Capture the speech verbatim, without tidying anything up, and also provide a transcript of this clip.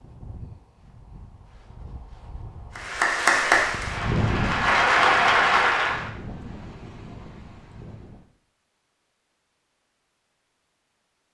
(no speech)